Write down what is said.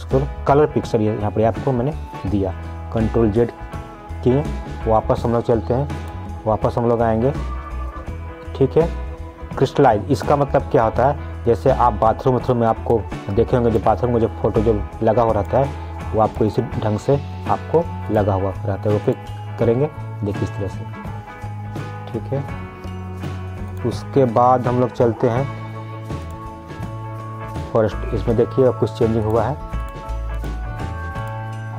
तो colour pixel यहाँ पर आपको मैंने दिया, Ctrl Z किए। वापस हम लोग चलते हैं, वापस हम लोग आएंगे, ठीक है। क्रिस्टलाइज, इसका मतलब क्या होता है, जैसे आप बाथरूम में आपको देखे होंगे, जो बाथरूम में जो फोटो जो लगा हुआ रहता है वो आपको इसी ढंग से आपको लगा हुआ रहता है। वो पे करेंगे, देखिए इस तरह से, ठीक है। उसके बाद हम लोग चलते हैं फॉरेस्ट, इसमें देखिए कुछ चेंजिंग हुआ है,